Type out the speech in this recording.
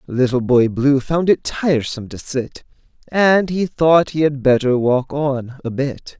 Little Boy Blue found it tiresome to sit, and he thought he had better walk on a bit.